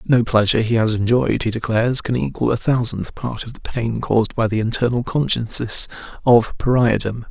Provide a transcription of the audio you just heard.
No pleasure he has enjoyed, he declares, can equal 1,000th part of the pain caused by the internal consciousness of pariahdom.